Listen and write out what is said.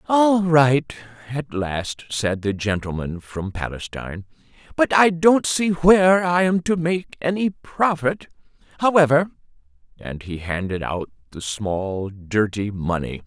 "All right," at last said the gentleman from Palestine, "but I don't see where I am to make any profit. However," and he handed out the small, dirty money,